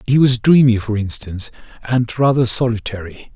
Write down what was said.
He was dreamy, for instance, and rather solitary.